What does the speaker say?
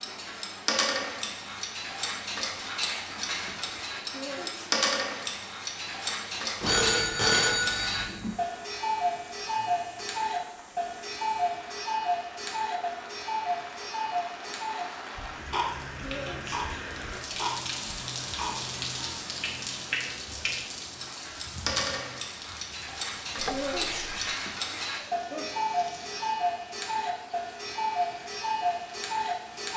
(no speech)